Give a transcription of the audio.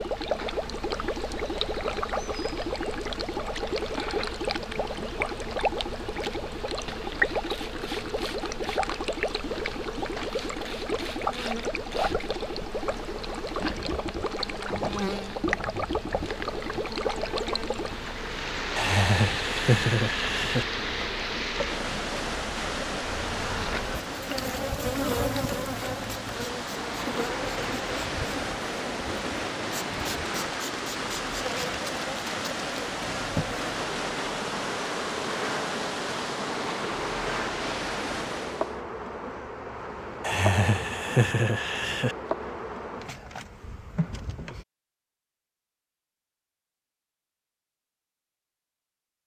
(no speech)